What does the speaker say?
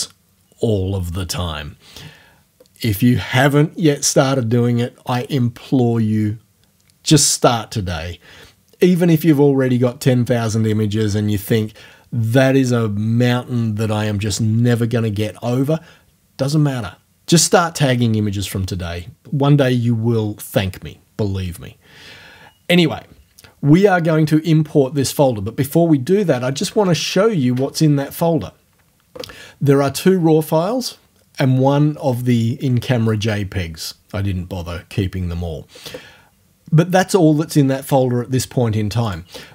all of the time. If you haven't yet started doing it, I implore you, just start today. Even if you've already got 10,000 images and you think that is a mountain that I am just never going to get over, doesn't matter. Just start tagging images from today. One day you will thank me, believe me. Anyway, we are going to import this folder, but before we do that, I just want to show you what's in that folder. There are 2 raw files and 1 of the in-camera JPEGs. I didn't bother keeping them all. But that's all that's in that folder at this point in time.